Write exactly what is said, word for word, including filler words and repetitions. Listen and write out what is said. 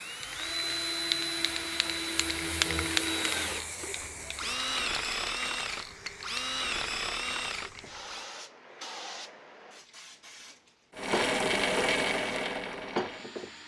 (no speech)